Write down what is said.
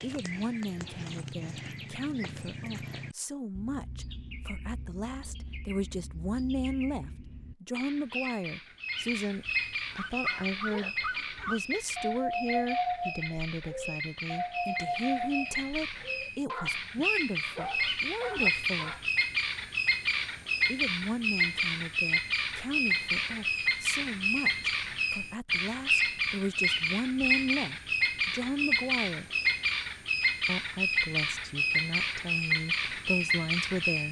Even one man committed there counted for so much, for at the last there was just one man left, John McGuire. Susan, I thought I heard... Was Miss Stewart here? He demanded excitedly. And to hear him tell it, it was wonderful, wonderful. Even one man counted there counted for so much, for at the last there was just one man left, John McGuire. Oh, I blessed you for not telling me those lines were there.